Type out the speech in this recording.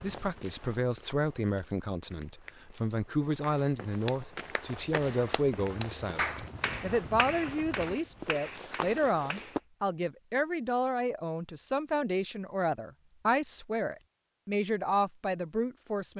This practice prevails throughout the American continent, from Vancouver's Island in the north to Tierra del Fuego in the south. If it bothers you the least bit, later on, I'll give every dollar I own to some foundation or other. I swear it. Measured off by the brute force